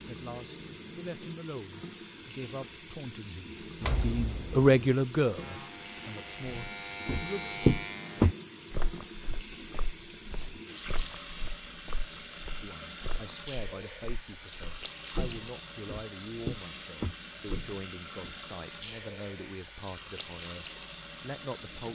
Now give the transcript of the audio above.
At last, he left him alone, gave up taunting him, being a regular girl, and what's more, I swear by the faith you profess, I will not kill either you or myself, though we joined in God's sight, never know that we have parted upon earth. Let not the